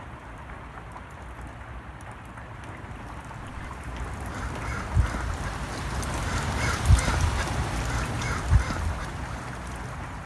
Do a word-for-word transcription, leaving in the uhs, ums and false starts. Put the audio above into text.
(no speech)